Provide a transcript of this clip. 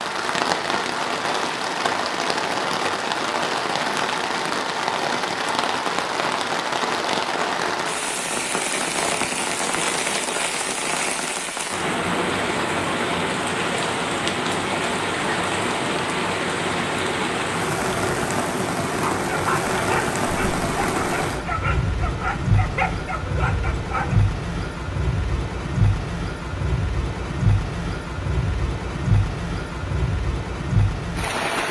(no speech)